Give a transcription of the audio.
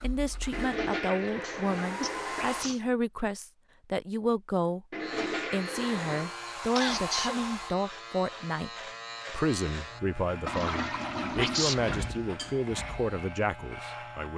In this treatment of the old woman, I see her request that you will go and see her during the coming dark fortnight. Prison, replied the farmer. If your majesty will clear this court of the jackals, I will.